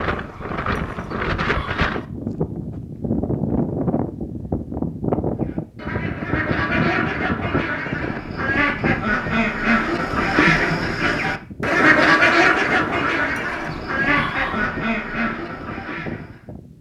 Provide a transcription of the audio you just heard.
(no speech)